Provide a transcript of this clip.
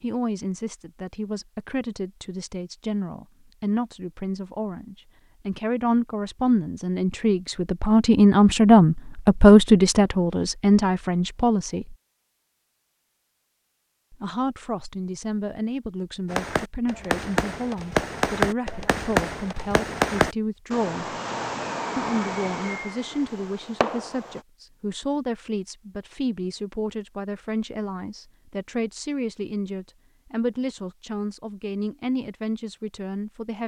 He always insisted that he was accredited to the States General, and not to the Prince of Orange, and carried on correspondence and intrigues with the party in Amsterdam, opposed to the stadholder's anti-French policy. A hard frost in December enabled Luxembourg to penetrate into Holland, but a rapid thaw compelled hasty withdrawal. In the war in opposition to the wishes of his subjects, who saw their fleets but feebly supported by their French allies, their trade seriously injured, and with little chance of gaining any advantageous return for the